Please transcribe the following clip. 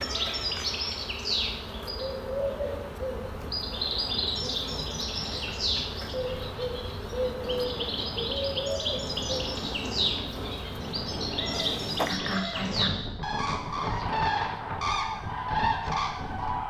Kakak Padang.